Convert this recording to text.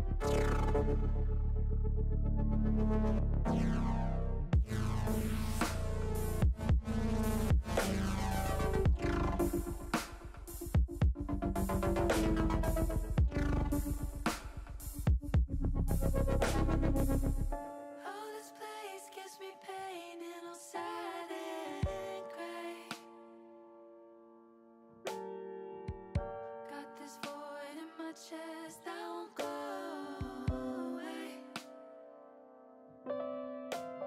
Chest that won't go